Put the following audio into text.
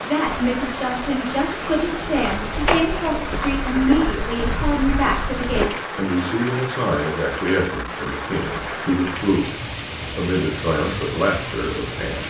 That Mrs. Johnson just couldn't stand. She came across the street immediately and called me back to the gate. And we see no sign of acquiescence from Tina, who was moved amid the triumphant laughter of Anne.